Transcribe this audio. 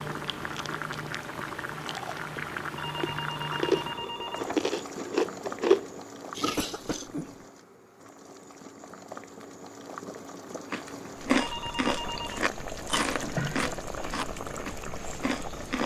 (no speech)